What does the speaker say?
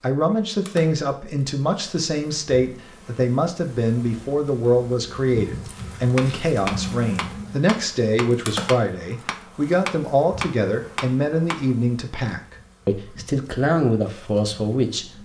I rummaged the things up into much the same state that they must have been before the world was created, and when chaos reigned. The next day, which was Friday, we got them all together and met in the evening to pack. Still clamoring with a force for which